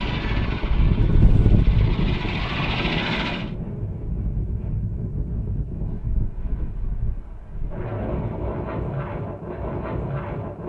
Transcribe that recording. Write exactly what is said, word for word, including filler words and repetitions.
(no speech)